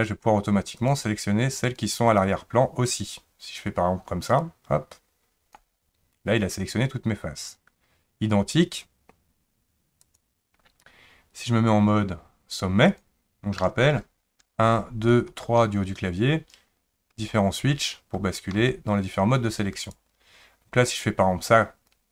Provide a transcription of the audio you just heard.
je vais pouvoir automatiquement sélectionner celles qui sont à l'arrière-plan aussi. Si je fais par exemple comme ça, hop, là il a sélectionné toutes mes faces. Identique. Si je me mets en mode sommet, donc je rappelle, 1, 2, 3 du haut du clavier, différents switches pour basculer dans les différents modes de sélection. Donc là, si je fais par exemple ça,